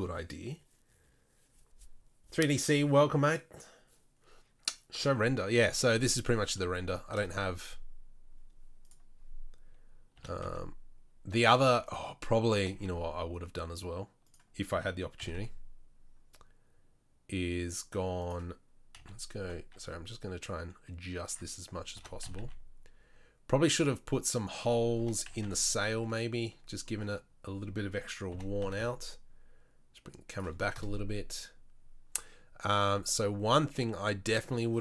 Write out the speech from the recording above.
Good idea. 3DC, welcome, mate. Show render. Yeah, so this is pretty much the render. I don't have the other. Oh, probably, you know what I would have done as well if I had the opportunity is gone. Let's go. Sorry, I'm just going to try and adjust this as much as possible. Probably should have put some holes in the sail, maybe just giving it a little bit of extra worn out. Just bring the camera back a little bit. So one thing I definitely would